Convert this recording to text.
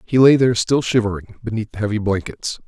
He lay there still shivering beneath the heavy blankets.